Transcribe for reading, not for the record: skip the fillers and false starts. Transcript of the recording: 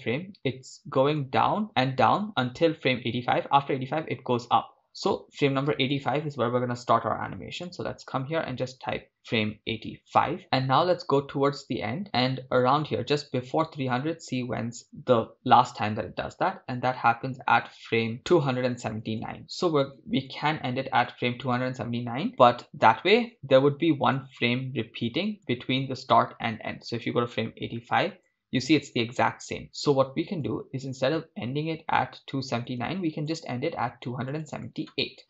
frame, it's going down and down until frame 85. After 85, it goes up. So frame number 85 is where we're going to start our animation. So let's come here and just type frame 85. And now let's go towards the end and around here, just before 300, see when's the last time that it does that. And that happens at frame 279. So we can end it at frame 279, but that way there would be one frame repeating between the start and end. So if you go to frame 85, you see it's the exact same. So what we can do is instead of ending it at 279, we can just end it at 278.